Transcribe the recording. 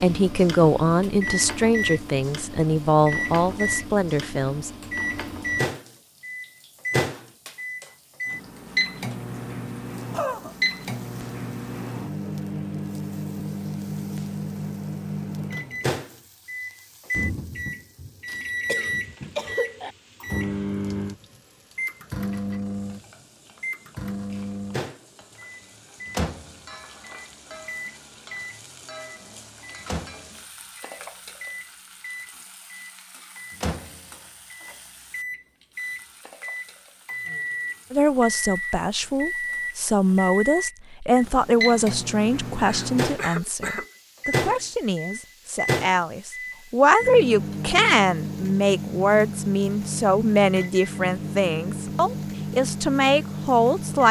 and he can go on into Stranger Things and evolve all the Splendor films. Mother was so bashful, so modest, and thought it was a strange question to answer. "The question is," said Alice, "whether you can make words mean so many different things. It's to make holes like